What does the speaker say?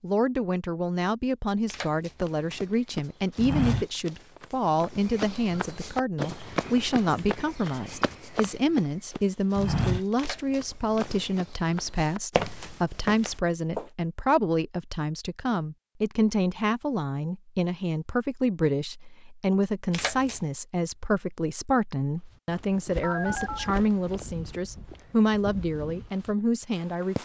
Lord de Winter will now be upon his guard if the letter should reach him, and even if it should fall into the hands of the cardinal, we shall not be compromised. His Eminence is the most illustrious politician of times past, of times present, and probably of times to come." It contained half a line, in a hand perfectly British, and with a conciseness as perfectly Spartan. "Nothing," said Aramis, a charming little seamstress, whom I love dearly, and from whose hand I